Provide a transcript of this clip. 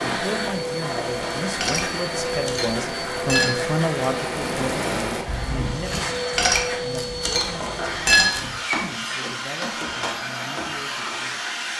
Oh my god, this Wentworth's head was from a chronological point magnificent, and the